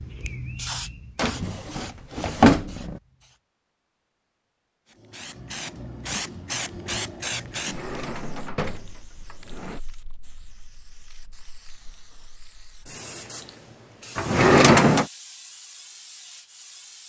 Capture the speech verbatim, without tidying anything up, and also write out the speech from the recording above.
(no speech)